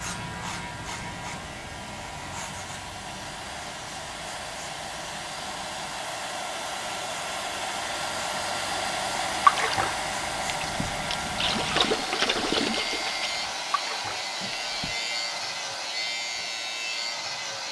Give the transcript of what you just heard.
(no speech)